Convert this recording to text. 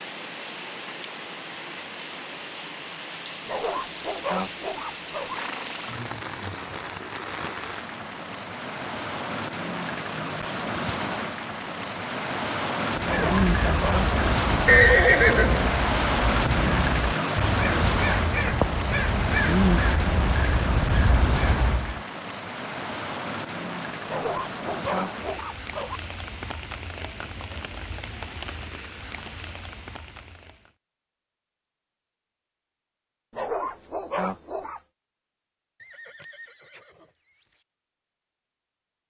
Ja.